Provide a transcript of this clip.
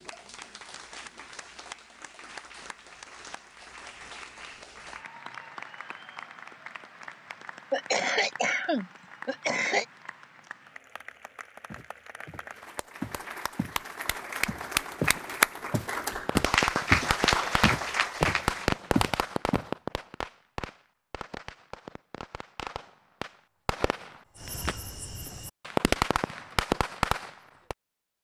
(no speech)